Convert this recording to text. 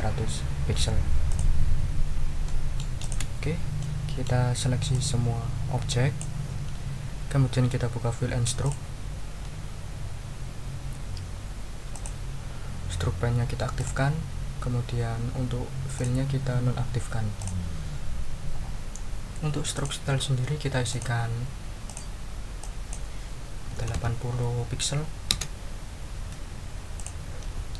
pixel. Oke, kita seleksi semua objek, kemudian kita buka fill and stroke. Stroke pen-nya kita aktifkan, kemudian untuk fill-nya kita nonaktifkan. Untuk stroke style sendiri kita isikan 80 pixel.